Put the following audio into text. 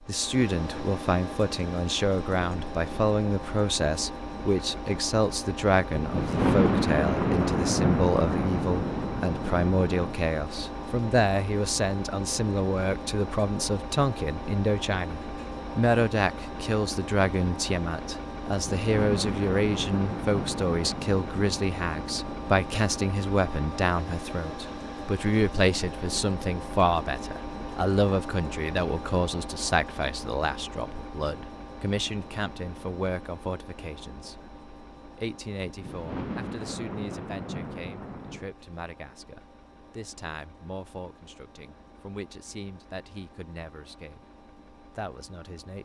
The student will find footing on sure ground by following the process which exalts the dragon of the folktale into the symbol of evil and primordial chaos. From there he was sent on similar work to the province of Tonkin, Indochina. Merodach kills the dragon Tiamat, as the heroes of Eurasian folk stories kill grisly hags by casting his weapon down her throat. But we replace it with something far better. A love of country that will cause us to sacrifice the last drop of blood. Commissioned captain for work on fortifications. 1884, after the Sudanese adventure came a trip to Madagascar. This time, more fort constructing, from which it seemed that he could never escape. That was not his nature.